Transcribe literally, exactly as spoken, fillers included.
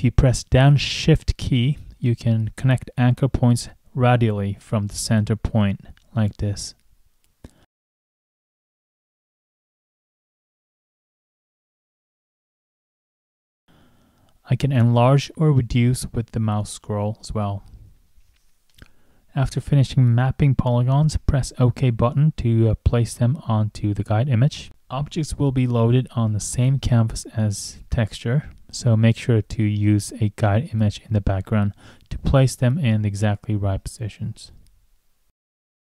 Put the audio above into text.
If you press down Shift key, you can connect anchor points radially from the center point, like this. I can enlarge or reduce with the mouse scroll as well. After finishing mapping polygons, press OK button to uh, place them onto the guide image. Objects will be loaded on the same canvas as texture, so make sure to use a guide image in the background to place them in exactly right positions.